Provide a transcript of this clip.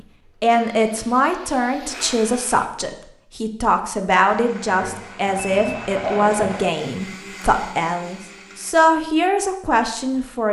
And it's my turn to choose a subject. He talks about it just as if it was a game, thought Alice. So here's a question for